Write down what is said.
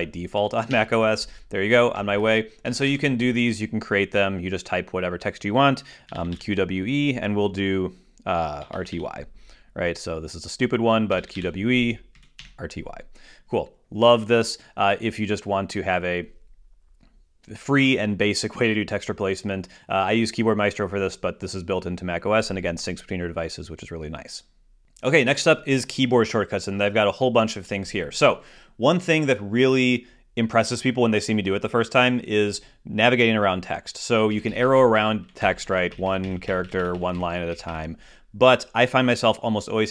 default on macOS. There you go, on my way. And so you can do these, you can create them, you just type whatever text you want, QWE, and we'll do RTY, right? So this is a stupid one, but QWE, RTY. Cool, love this. If you just want to have a free and basic way to do text replacement, I use Keyboard Maestro for this, but this is built into macOS, and again, syncs between your devices, which is really nice. Okay, next up is keyboard shortcuts, and they've got a whole bunch of things here. So one thing that really impresses people when they see me do it the first time is navigating around text. So you can arrow around text, right? One character, one line at a time. But I find myself almost always